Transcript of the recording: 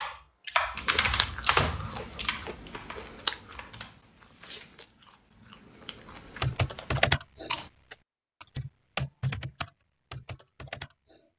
(no speech)